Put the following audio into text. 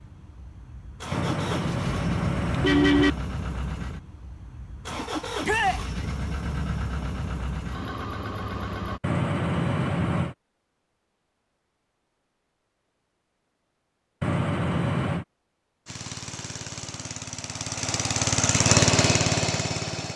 (no speech)